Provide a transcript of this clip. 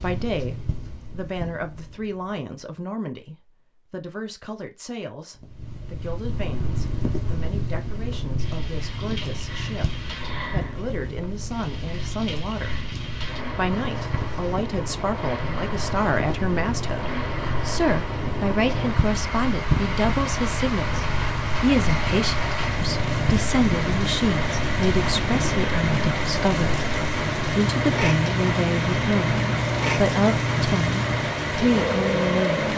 By day, the banner of the 3 Lions of Normandy, the diverse colored sails, the gilded vanes, the many decorations of this gorgeous ship, had glittered in the sun and sunny water. By night, a light had sparkled like a star at her masthead. "Sir, my right-hand correspondent redoubles his signals. He is impatient, of course, descended in machines made expressly on the Discovery, into the bay where they would go. But of 10, 3 only remain.